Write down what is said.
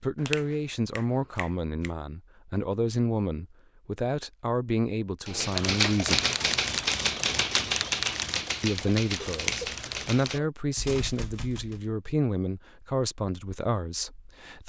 Certain variations are more common in man and others in woman, without our being able to assign any reason of the native girls, and that their appreciation of the beauty of European women corresponded with ours.